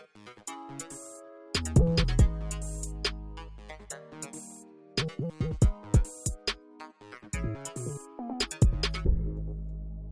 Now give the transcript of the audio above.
(no speech)